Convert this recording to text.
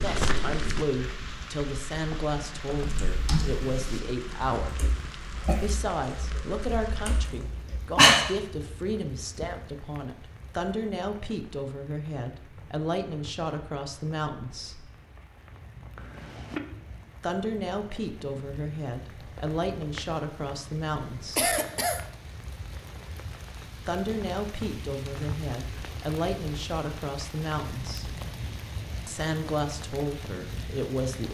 Thus time flew till the sandglass told her it was the 8th hour. Besides, look at our country. God's gift of freedom is stamped upon it. Thunder now peaked over her head, and lightning shot across the mountains. Thunder now peaked over her head, and lightning shot across the mountains. Thunder now peaked over her head, and lightning shot across the mountains. Sandglass told her it was the